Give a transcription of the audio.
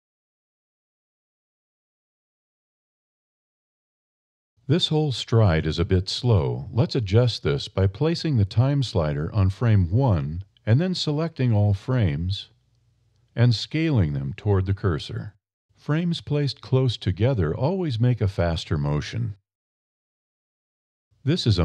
This whole stride is a bit slow. Let's adjust this by placing the time slider on frame 1 and then selecting all frames and scaling them toward the cursor. Frames placed close together always make a faster motion. This is a